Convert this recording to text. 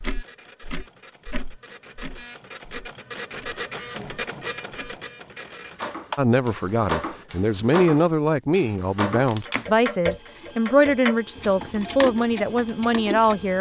I never forgot it, and there's many another like me, I'll be bound. Vices, embroidered in rich silks and full of money that wasn't money at all here,